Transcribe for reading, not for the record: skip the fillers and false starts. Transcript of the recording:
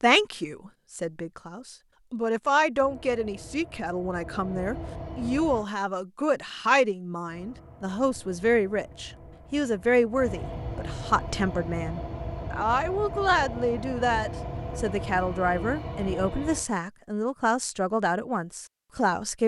"Thank you," said Big Klaus. "But if I don't get any sea cattle when I come there, you will have a good hiding, mind." The host was very rich. He was a very worthy but hot-tempered man. "I will gladly do that," said the cattle driver, and he opened the sack, and Little Klaus struggled out at once. Klaus gave